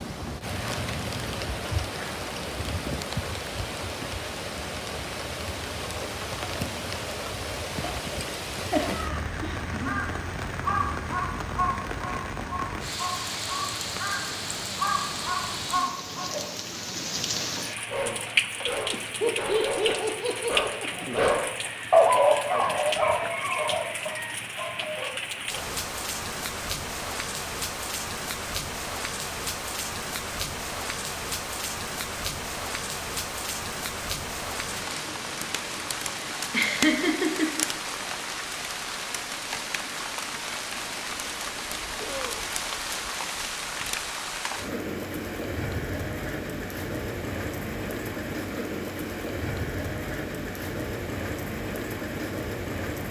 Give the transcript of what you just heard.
(no speech)